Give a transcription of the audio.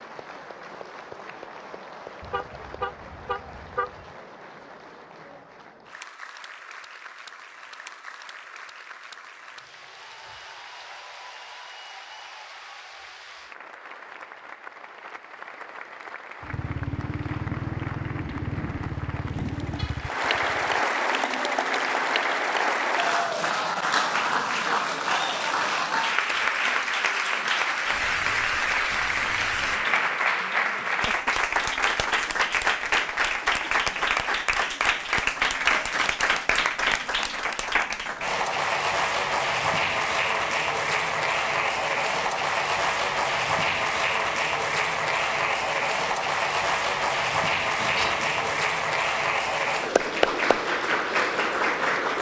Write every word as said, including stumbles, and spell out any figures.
(no speech)